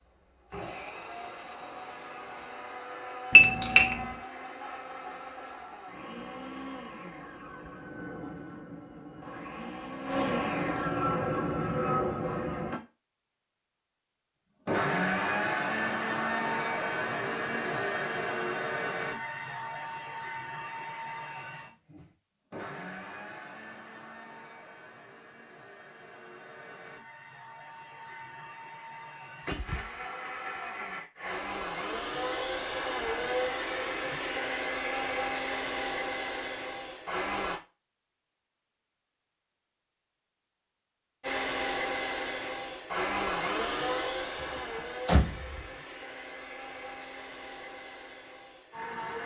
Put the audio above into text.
(no speech)